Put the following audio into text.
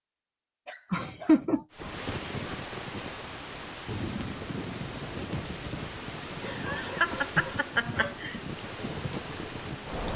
(no speech)